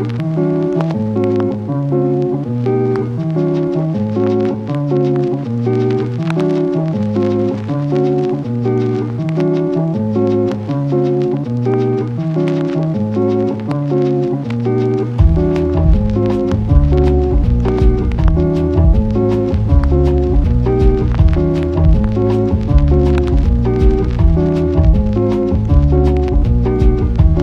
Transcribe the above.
(no speech)